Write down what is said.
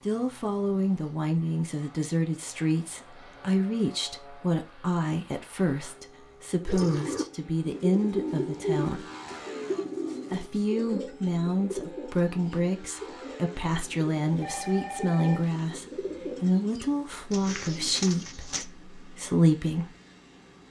Still following the windings of the deserted streets, I reached what I, at first, supposed to be the end of the town. A few mounds of broken bricks, a pasture land of sweet-smelling grass, and a little flock of sheep sleeping.